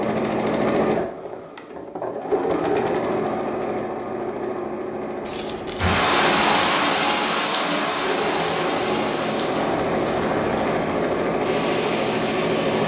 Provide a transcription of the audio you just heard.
(no speech)